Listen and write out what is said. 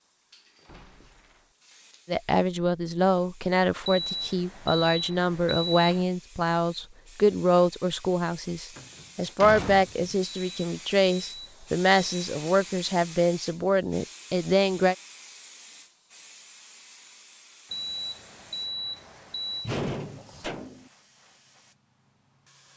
People with average wealth is low cannot afford to keep a large number of wagons, plows, good roads, or schoolhouses. As far back as history can be traced, the masses of workers have been subordinate and then